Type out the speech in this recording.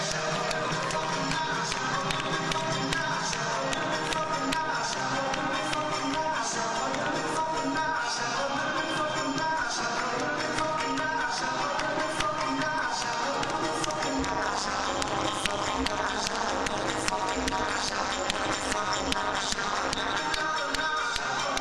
(no speech)